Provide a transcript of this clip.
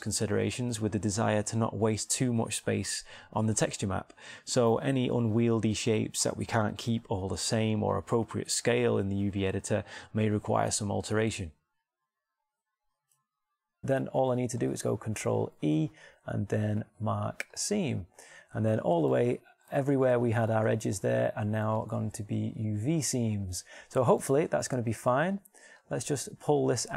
considerations with the desire to not waste too much space on the texture map. So any unwieldy shapes that we can't keep all the same or appropriate scale in the UV editor may require some alteration. Then all I need to do is go Control E and then mark seam. And then all the way everywhere we had our edges there are now going to be UV seams. So hopefully that's going to be fine. Let's just pull this